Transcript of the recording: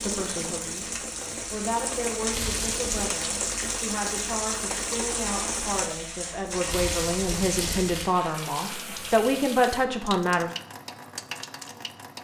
Without a fair word to his little brother, who had the charge of clearing out pardons with Edward Waverley and his intended father-in-law, that we can but touch upon matters